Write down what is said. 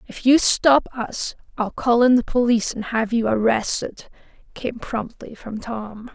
If you stop us, I'll call in the police and have you arrested, came promptly from Tom.